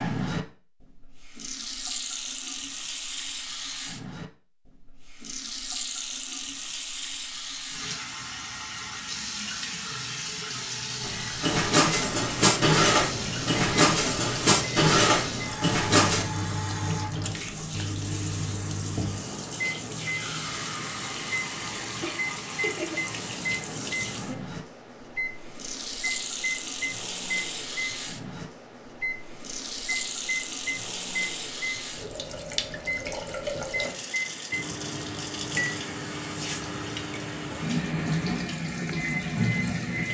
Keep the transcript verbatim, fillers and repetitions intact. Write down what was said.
(no speech)